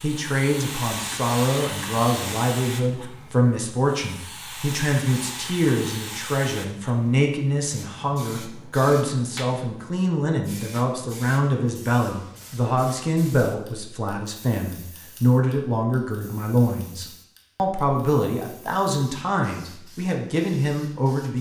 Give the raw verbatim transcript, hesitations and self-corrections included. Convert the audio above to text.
He trades upon sorrow and draws a livelihood from misfortune. He transmutes tears into treasure, and from nakedness and hunger garbs himself in clean linen and develops the round of his belly. The hogskin belt was flat as famine, nor did it longer gird my loins. In all probability, a thousand times we have given him over to be